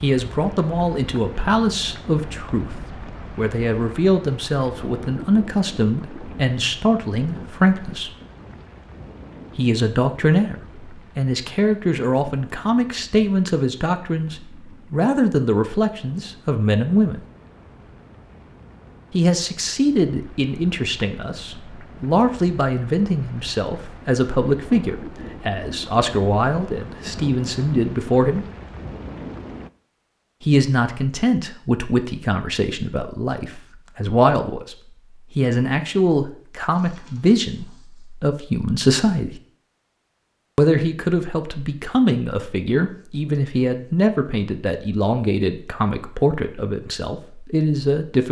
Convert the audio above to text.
He has brought them all into a palace of truth, where they have revealed themselves with an unaccustomed and startling frankness. He is a doctrinaire, and his characters are often comic statements of his doctrines rather than the reflections of men and women. He has succeeded in interesting us largely by inventing himself as a public figure, as Oscar Wilde and Stevenson did before him. He is not content with witty conversation about life, as Wilde was. He has an actual comic vision of human society. Whether he could have helped becoming a figure, even if he had never painted that elongated comic portrait of himself, it is a difficult